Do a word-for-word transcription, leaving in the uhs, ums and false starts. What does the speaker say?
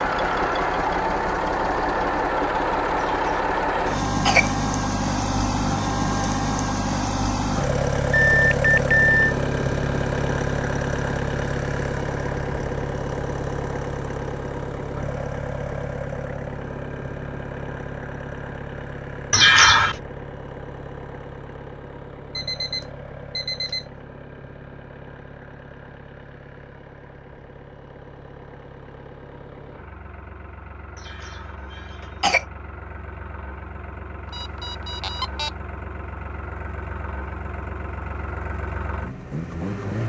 (no speech)